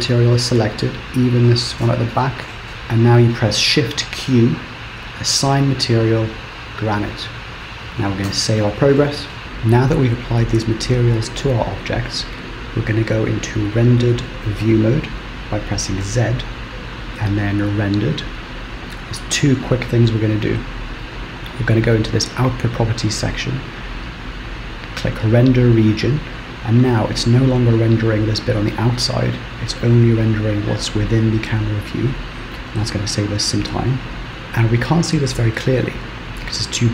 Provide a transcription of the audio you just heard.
material is selected, even this one at the back, and now you press Shift Q, assign material, granite. Now we're going to save our progress. Now that we've applied these materials to our objects, we're going to go into rendered view mode by pressing Z and then rendered. There's two quick things we're going to do. We're going to go into this output properties section, click render region, and now it's no longer rendering this bit on the outside, it's only rendering what's within the camera view. And that's going to save us some time. And we can't see this very clearly because it's too